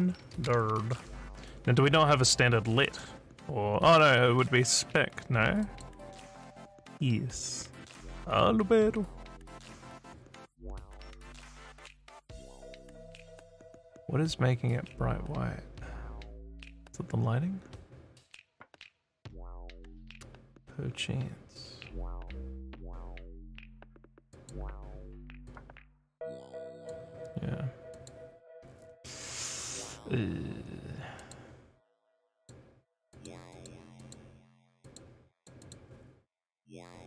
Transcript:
Now, do we not have a standard lit? Or, oh no, it would be spec, no? Yes. Albedo. What is making it bright white? Is it the lighting? Perchance. Yeah.